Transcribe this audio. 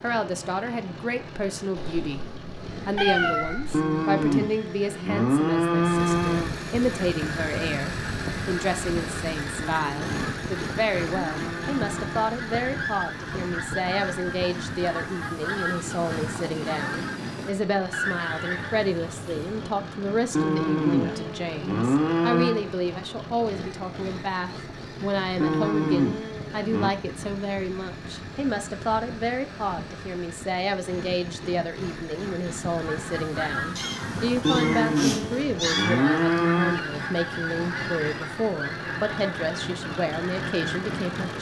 Her eldest daughter had great personal beauty, and the younger ones, by pretending to be as handsome as their sister, imitating her air, and dressing in the same style, did very well. He must have thought it very hard to hear me say I was engaged the other evening when he saw me sitting down. Isabella smiled incredulously and talked the rest of the evening to James. I really believe I shall always be talking of Bath when I am at home again. I do like it so very much. He must have thought it very hard to hear me say I was engaged the other evening when he saw me sitting down. Do you find Bath agreeable when I had the honor of making the inquiry before what headdress she should wear on the occasion became her